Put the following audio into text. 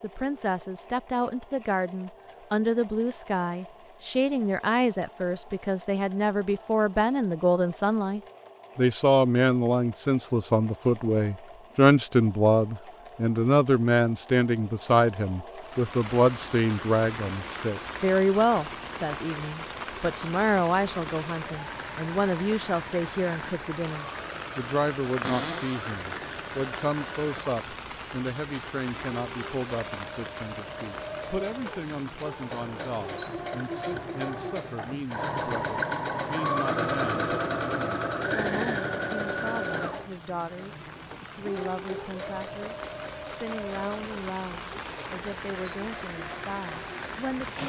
The princesses stepped out into the garden under the blue sky, shading their eyes at first because they had never before been in the golden sunlight. They saw a man lying senseless on the footway, drenched in blood, and another man standing beside him with a blood-stained rag on his stick. "Very well," said Evening, "but tomorrow I shall go hunting, and one of you shall stay here and cook the dinner." The driver would not see him, would come close up, and a heavy train cannot be pulled up in 600 feet. Put everything unpleasant on a dog, and supper means trouble, being not a man but a woman. For a moment the king saw them, his daughters, 3 lovely princesses, spinning round and round, as if they were dancing in the sky. When the king